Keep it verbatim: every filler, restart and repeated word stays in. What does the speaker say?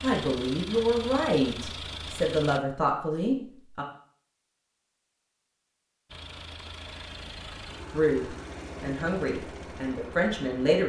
"I believe you're right," said the lover thoughtfully. Up, rude and hungry, and the Frenchman later